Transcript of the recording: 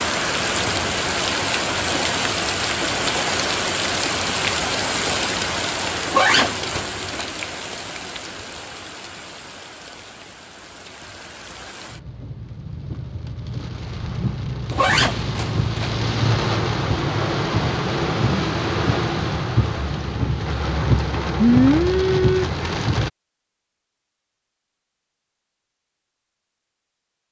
(no speech)